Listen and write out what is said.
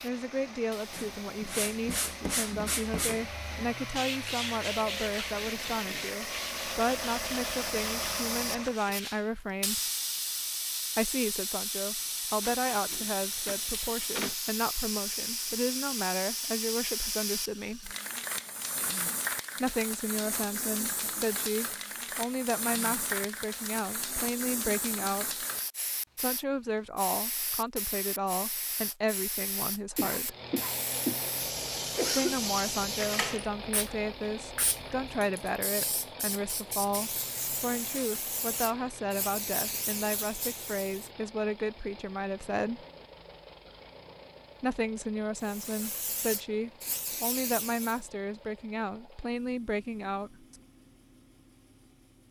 There's a great deal of truth in what you say, niece, returned Don Quixote, and I could tell you somewhat about birth that would astonish you. But not to mix up things human and divine, I refrain. I see, said Sancho. I'll bet I ought to have said proportion, and not promotion, but it is no matter, as your worship has understood me. Nothing, Señora Samson, said she, only that my master is breaking out, plainly breaking out. Sancho observed all, contemplated all, and everything won his heart. Say no more, Sancho, said Don Quixote at this. Don't try to batter it, and risk a fall. For in truth, what thou hast said about death in thy rustic phrase is what a good preacher might have said. Nothing, Señora Samson, said she, only that my master is breaking out, plainly breaking out.